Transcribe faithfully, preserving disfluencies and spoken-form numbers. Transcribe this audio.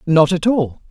Not at all.